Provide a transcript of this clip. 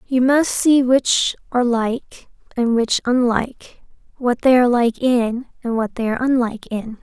You must see which are like and which unlike, what they are like in and what they are unlike in.